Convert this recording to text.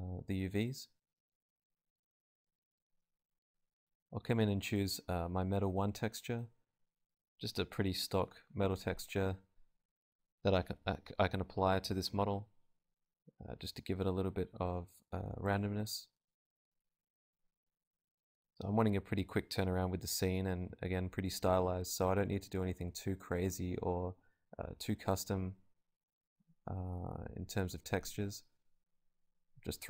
the UVs. I'll come in and choose my Metal 1 texture, just a pretty stock metal texture that I can apply to this model, just to give it a little bit of randomness. So I'm wanting a pretty quick turnaround with the scene, and again pretty stylized, so I don't need to do anything too crazy or too custom in terms of textures. Just